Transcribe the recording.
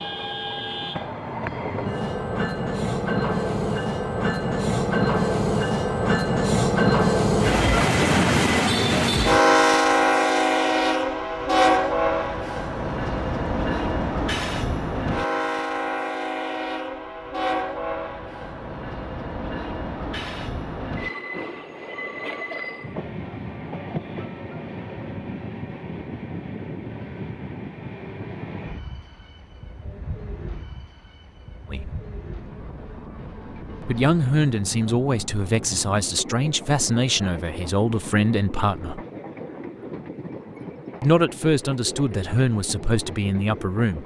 But young Herndon seems always to have exercised a strange fascination over his older friend and partner. Not at first understood that Hearn was supposed to be in the upper room,